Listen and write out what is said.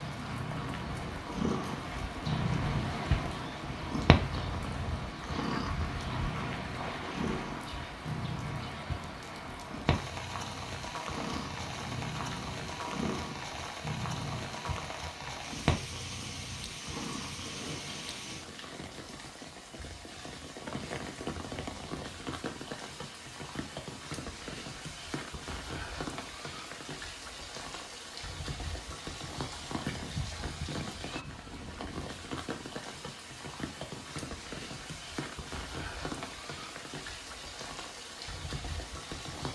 (no speech)